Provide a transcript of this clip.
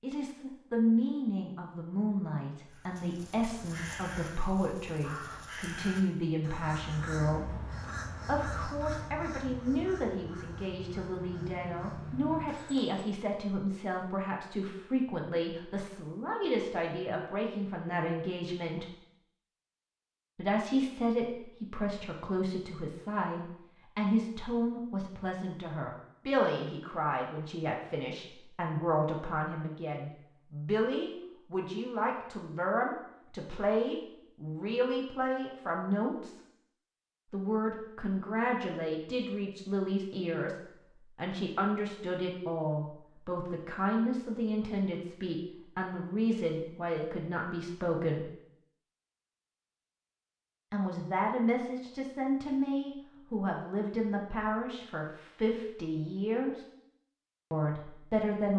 It is the meaning of the moonlight and the essence of the poetry, continued the impassioned girl. Of course, everybody knew that he was engaged to Lily Dale, nor had he, as he said to himself perhaps too frequently, the slightest idea of breaking from that engagement. But as he said it, he pressed her closer to his side, and his tone was pleasant to her. "Billy," he cried when she had finished, and whirled upon him again. "Billy, would you like to learn to play, really play, from notes?" The word "congratulate" did reach Lily's ears, and she understood it all, both the kindness of the intended speech and the reason why it could not be spoken. "And was that a message to send to me, who have lived in the parish for 50 years? Lord, better than